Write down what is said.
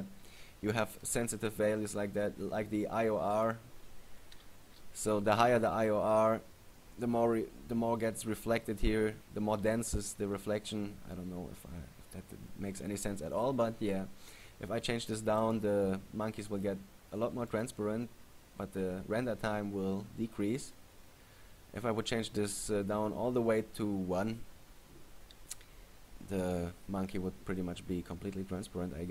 you have sensitive values like that, like the IOR. So the higher the IOR, the more gets reflected here, the more dense is the reflection. I don't know if that makes any sense at all, but yeah, if I change this down, the monkeys will get a lot more transparent, but the render time will decrease. If I would change this down all the way to 1, the monkey would pretty much be completely transparent, I guess.